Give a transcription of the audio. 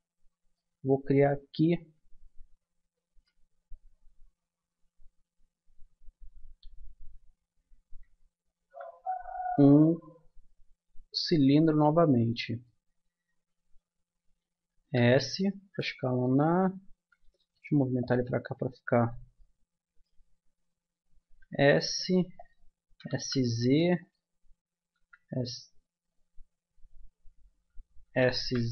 Vou criar aqui um cilindro novamente. S para escalonar. Deixa eu movimentar ele para cá para ficar S, SZ, SZ,